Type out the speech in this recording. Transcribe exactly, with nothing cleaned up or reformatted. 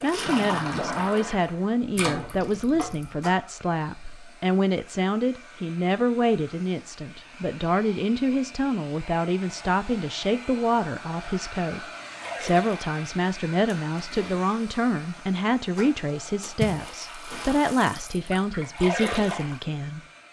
Master Meadow Mouse always had one ear that was listening for that slap, and when it sounded, he never waited an instant, but darted into his tunnel without even stopping to shake the water off his coat. Several times Master Meadow Mouse took the wrong turn and had to retrace his steps, but at last he found his busy cousin again.